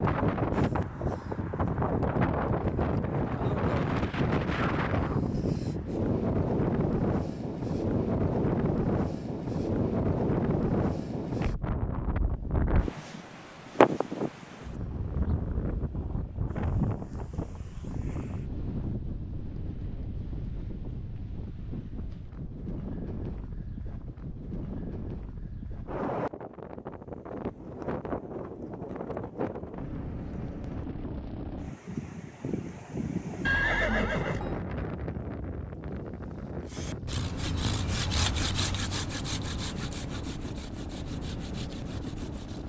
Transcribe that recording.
(no speech)